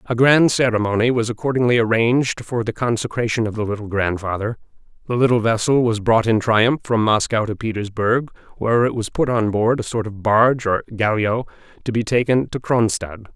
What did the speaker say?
A grand ceremony was accordingly arranged for the consecration of the little grandfather. The little vessel was brought in triumph from Moscow to Petersburg, where it was put on board a sort of barge or gallio to be taken to Kronstadt.